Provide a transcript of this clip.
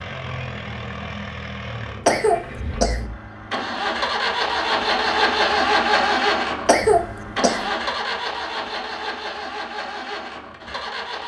(no speech)